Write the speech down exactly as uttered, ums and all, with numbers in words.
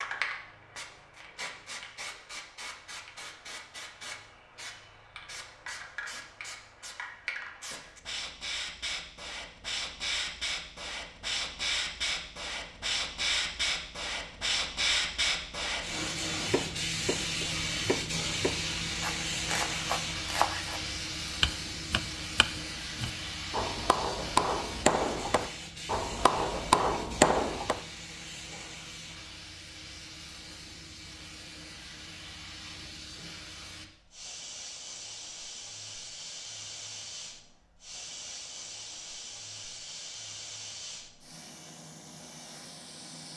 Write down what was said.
(no speech)